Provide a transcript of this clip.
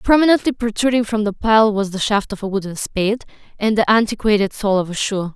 Prominently protruding from the pile was the shaft of a wooden spade and the antiquated sole of a shoe.